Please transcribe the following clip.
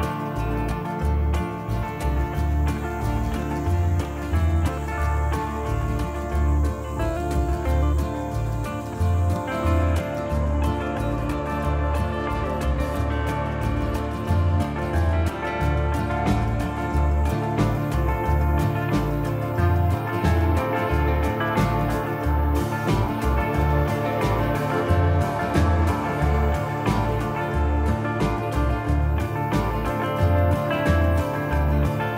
(no speech)